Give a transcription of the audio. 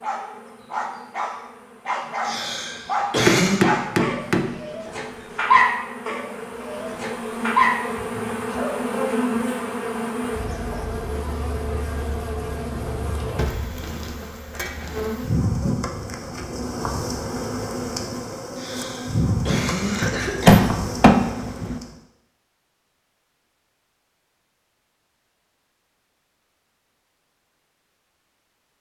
(no speech)